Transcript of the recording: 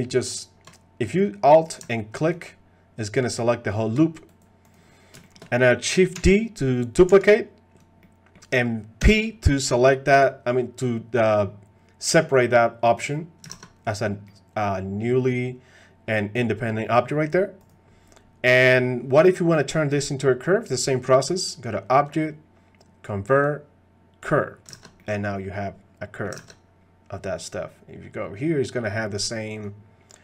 if you Alt and click, it's going to select the whole loop. And Shift D to duplicate, and P to select that, to separate that option as a newly and independent object right there. And what if you want to turn this into a curve? The same process. Go to Object, Convert, Curve, and now you have a curve of that stuff. If you go over here, it's going to have the same